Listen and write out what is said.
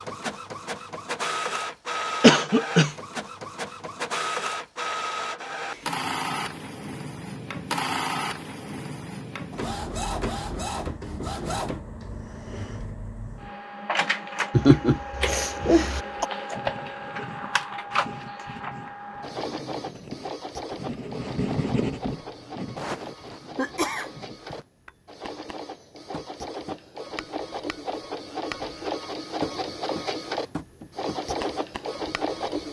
(no speech)